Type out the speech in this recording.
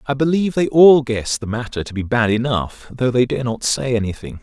I believe they all guess the matter to be bad enough, though they dare not say anything.